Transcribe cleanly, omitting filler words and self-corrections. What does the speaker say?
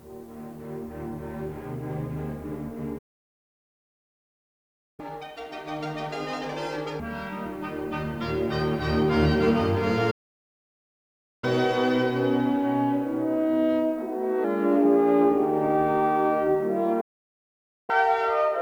(no speech)